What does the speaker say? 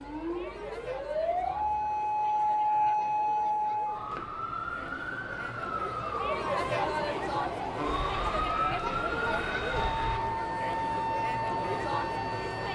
(no speech)